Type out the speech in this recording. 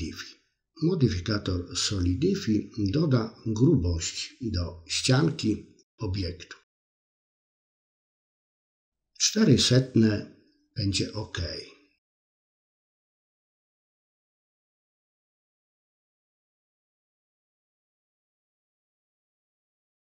diffy. Modyfikator SolidIffy doda grubość do ścianki obiektu. 400 będzie OK.